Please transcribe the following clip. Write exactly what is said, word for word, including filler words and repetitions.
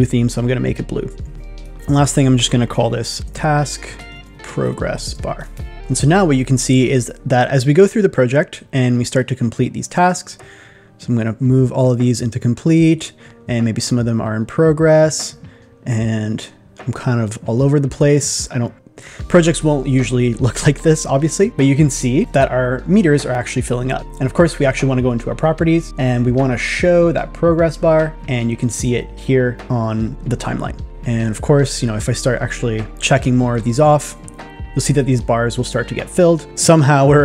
theme, so I'm going to make it blue. And last thing, I'm just going to call this task progress bar. And so now what you can see is that as we go through the project and we start to complete these tasks, so I'm going to move all of these into complete, and maybe some of them are in progress, and I'm kind of all over the place. I don't, projects won't usually look like this, obviously, but you can see that our meters are actually filling up. And of course, we actually want to go into our properties and we want to show that progress bar, and you can see it here on the timeline. And of course, you know, if I start actually checking more of these off, you'll see that these bars will start to get filled. Somehow we're